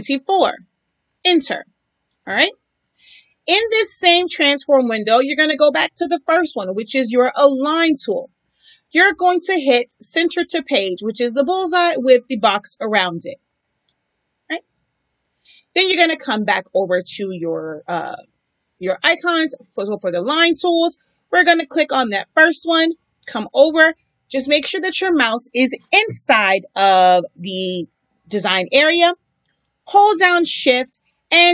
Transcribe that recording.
24. Enter. All right. In this same transform window, you're going to go back to the first one, which is your align tool. You're going to hit center to page, which is the bullseye with the box around it. Right. Then you're going to come back over to your icons. So for the line tools, we're going to click on that first one, come over. Just make sure that your mouse is inside of the design area. Hold down Shift